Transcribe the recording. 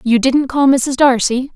You didn't call Mrs. Darcy?